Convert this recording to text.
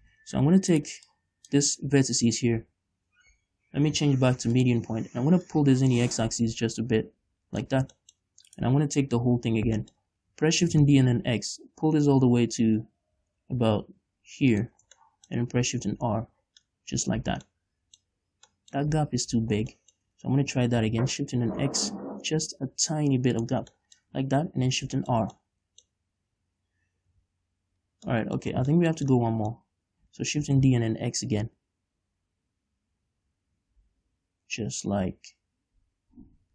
So I'm going to take this vertices here. Let me change back to median point. I'm going to pull this in the x-axis just a bit, like that. And I'm going to take the whole thing again. Press Shift and D and then X. Pull this all the way to about here. And then press Shift and R, just like that. That gap is too big. So I'm going to try that again. Shift and then X, just a tiny bit of gap, like that. And then Shift and R. Alright, okay, I think we have to go one more. So Shift and D and then X again. Just like